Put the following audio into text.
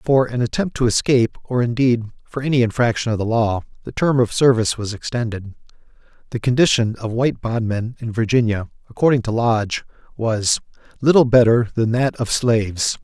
For an attempt to escape, or indeed for any infraction of the law, the term of service was extended. The condition of white bondmen in Virginia, according to Lodge, was little better than that of slaves,